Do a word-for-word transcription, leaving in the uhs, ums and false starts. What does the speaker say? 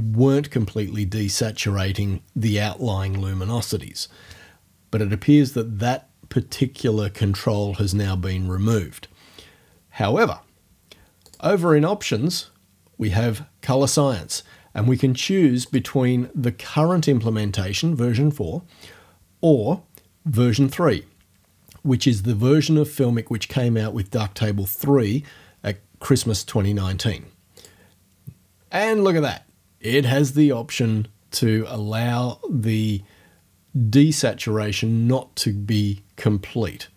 weren't completely desaturating the outlying luminosities. But it appears that that particular control has now been removed. However, over in options, we have Color Science, and we can choose between the current implementation, version four, or version three, which is the version of Filmic which came out with Darktable three at Christmas twenty nineteen. And look at that. It has the option to allow the desaturation not to be complete.